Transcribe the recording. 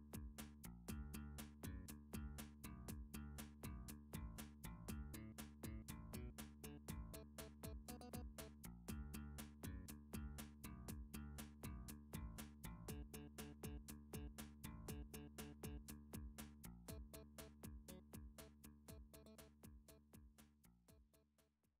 (no speech)